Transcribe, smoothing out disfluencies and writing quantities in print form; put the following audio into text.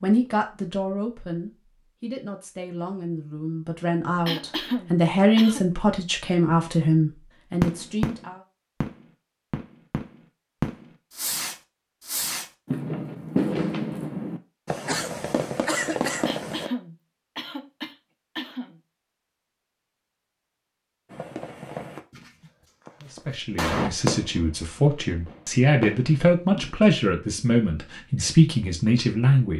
When he got the door open, he did not stay long in the room, but ran out, and the herrings and pottage came after him, and it streamed out. Especially the vicissitudes of fortune. He added that he felt much pleasure at this moment in speaking his native language.